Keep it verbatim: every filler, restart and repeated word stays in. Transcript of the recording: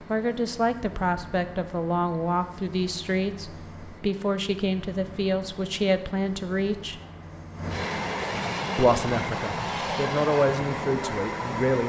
Margaret disliked the prospect of the long walk through these streets before she came to the fields which she had planned to reach. To us in Africa, we have not always any food to eat, and rarely